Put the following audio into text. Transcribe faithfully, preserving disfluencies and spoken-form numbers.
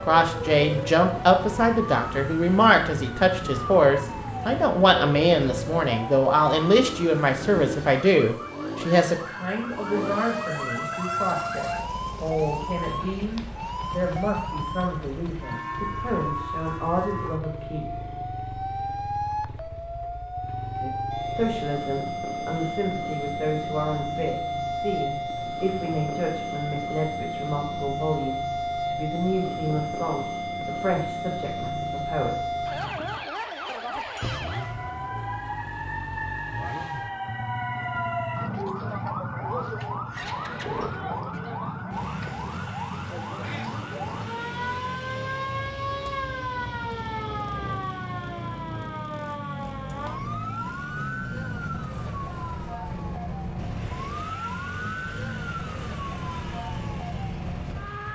Crossjay jumped up beside the doctor, who remarked as he touched his horse, "I don't want a man this morning, though I'll enlist you in my service if I do. She has a kind of regard for me," to Crossjay. "Oh, can it be? There must be some good reason." The prince showed all his love of Keith. Socialism and the sympathy with those who are unfit seem, if we may judge from Miss Nesbit's remarkable volume, to be the new theme of song, the French subject matter for poets.